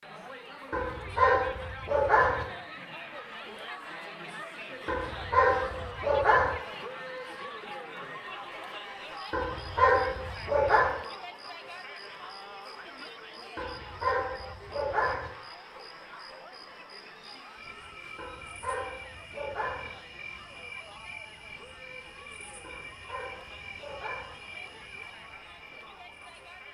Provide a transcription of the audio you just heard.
(no speech)